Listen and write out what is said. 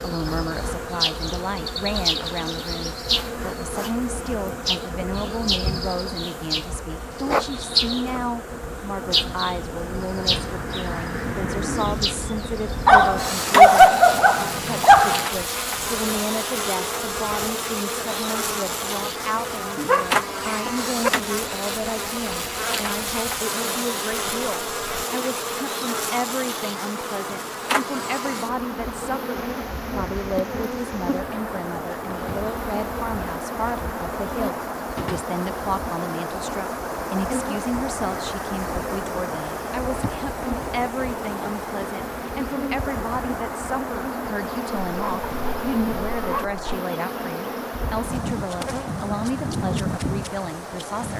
A low murmur of surprise and delight ran around the room, but was suddenly stilled as the venerable man rose and began to speak. "Don't you see now?" Margaret's eyes were luminous with feeling. Spencer saw the sensitive quiver from touched his foot. To the man at the desk, the bottom seemed suddenly to have dropped out of his head. "I am going to do all that I can, and I hope it will be a great deal. I was kept from everything unpleasant, and from everybody that suffered." Bobby lived with his mother and grandmother in a little red farmhouse farther up the hill. Just then the clock on the mantel struck, and excusing herself, she came quickly toward them. "I was kept from everything unpleasant, and from everybody that suffered." "Heard you tell him off. You didn't wear the dress she laid out for you." "Elsie Travilla, allow me the pleasure of refilling your saucer."